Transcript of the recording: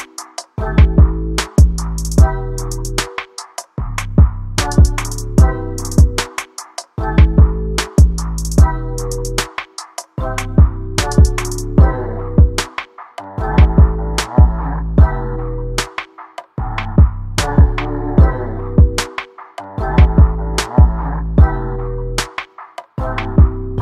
(no speech)